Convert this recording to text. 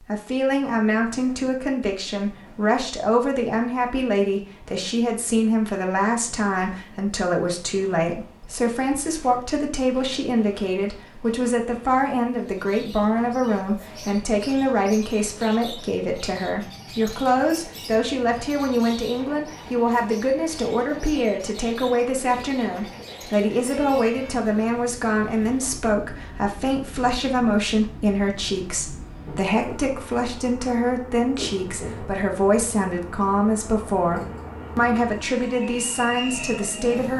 A feeling amounting to a conviction rushed over the unhappy lady that she had seen him for the last time until it was too late. Sir Francis walked to the table she indicated, which was at the far end of the great barn of a room, and taking the writing case from it, gave it to her. Your clothes, those you left here when you went to England, you will have the goodness to order Pierre to take away this afternoon. Lady Isabel waited till the man was gone, and then spoke, a faint flush of emotion in her cheeks. The hectic flushed into her thin cheeks, but her voice sounded calm as before. Might have attributed these signs to the state of her